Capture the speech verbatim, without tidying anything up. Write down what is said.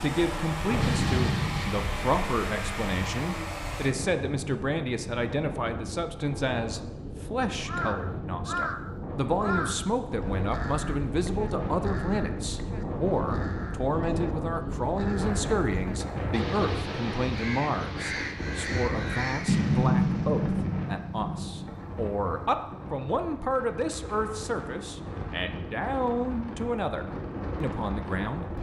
To give completeness to the proper explanation, it is said that Mister Brandeis had identified the substance as flesh-colored nostoc. The volume of smoke that went up must have been visible to other planets, or, tormented with our crawlings and scurryings, the Earth complained to Mars, swore a vast black oath at us. Or up from one part of this Earth's surface and down to another. Upon the ground,